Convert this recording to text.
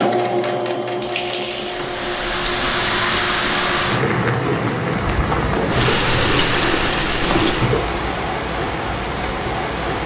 (no speech)